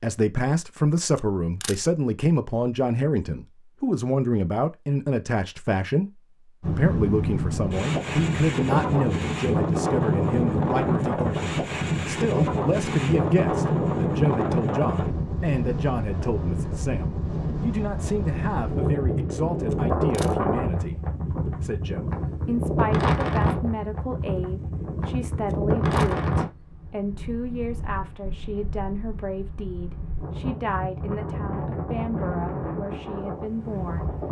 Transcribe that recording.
As they passed from the supper room, they suddenly came upon John Harrington, who was wandering about in an unattached fashion, apparently looking for someone. He could not know that Joe had discovered in him the writer of the article. Still, less could he have guessed that Joe had told John, and that John had told Mrs. Sam. "You do not seem to have a very exalted idea of humanity," said Joe. In spite of the best medical aid, she steadily drooped, and 2 years after she had done her brave deed, she died in the town of Bamborough, where she had been born.